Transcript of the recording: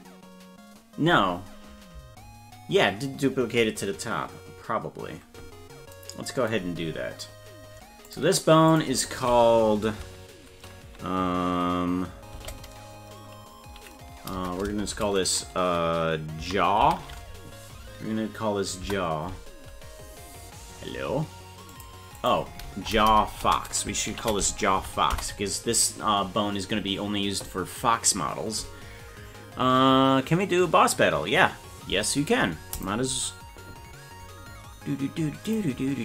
No. Yeah, duplicate it to the top, probably. Let's go ahead and do that. So this bone is called... we're gonna just call this, Jaw. We're gonna call this Jaw. Hello? Oh, Jaw Fox. We should call this Jaw Fox, because this bone is gonna be only used for Fox models. Can we do a boss battle? Yeah. Yes, you can. Might as...